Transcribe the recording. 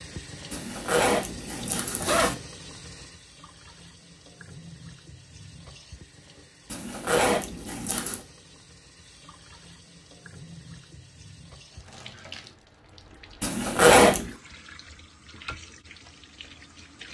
(no speech)